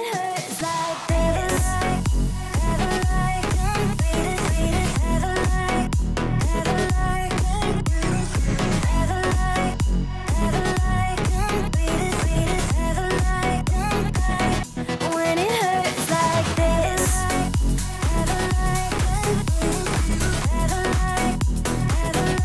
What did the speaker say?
(no speech)